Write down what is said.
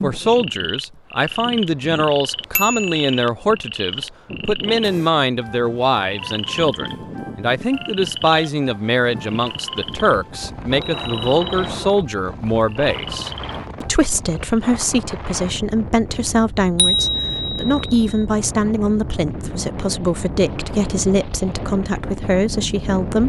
For soldiers, I find the generals, commonly in their hortatives, put men in mind of their wives and children, and I think the despising of marriage amongst the Turks maketh the vulgar soldier more base. Twisted from her seated position and bent herself downwards, but not even by standing on the plinth was it possible for Dick to get his lips into contact with hers as she held them.